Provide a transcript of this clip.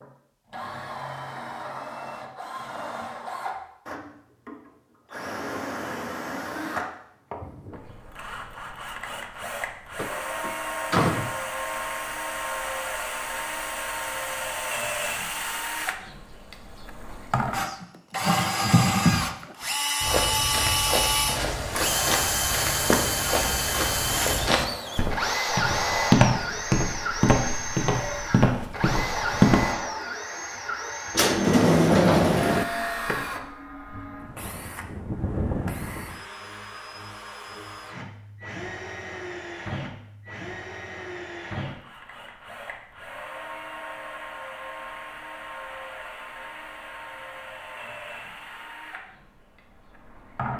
(no speech)